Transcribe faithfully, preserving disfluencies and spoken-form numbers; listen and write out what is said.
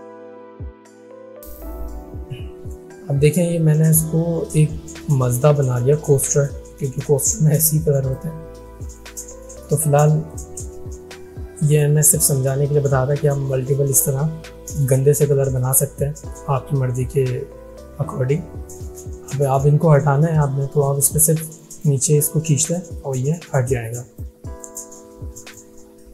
अब देखें ये मैंने इसको एक मज़दा बना लिया कोस्टर, क्योंकि कोस्टर में ऐसे ही कलर होते हैं। तो फ़िलहाल ये मैं सिर्फ समझाने के लिए बता रहा कि आप मल्टीपल इस तरह गंदे से कलर बना सकते हैं आपकी मर्ज़ी के अकॉर्डिंग। अब आप इनको हटाना है आपने, तो आप इस पर सिर्फ नीचे इसको खींचते हैं और ये हट जाएगा।